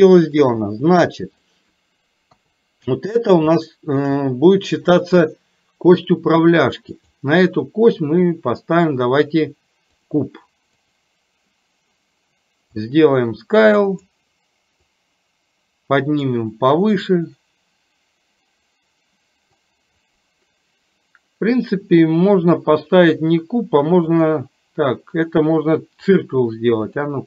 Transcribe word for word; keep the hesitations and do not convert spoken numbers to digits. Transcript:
было сделано. Значит, вот это у нас э, будет считаться кость управляшки. На эту кость мы поставим, давайте, куб. Сделаем scale. Поднимем повыше. В принципе, можно поставить не куб, а можно... Так, это можно циркл сделать. А ну